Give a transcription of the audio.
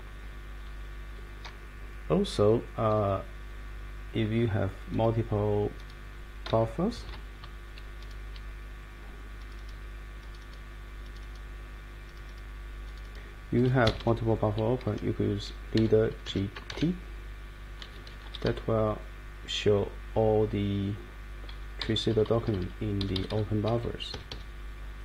Also, if you have multiple buffers, open, you could use leader GT. That will show all the tree seeder documents in the open buffers.